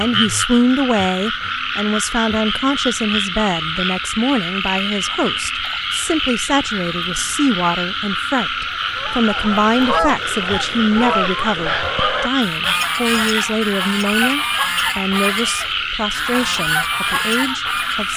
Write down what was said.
and he swooned away and was found unconscious in his bed the next morning by his host, simply saturated with seawater and fright, from the combined effects of which he never recovered, dying 4 years later of pneumonia and nervous prostration at the age of